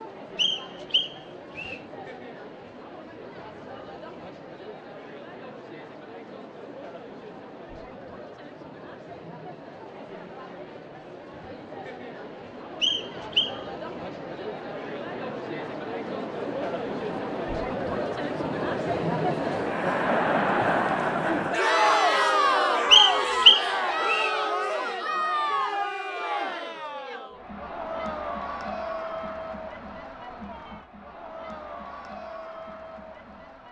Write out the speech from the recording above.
(no speech)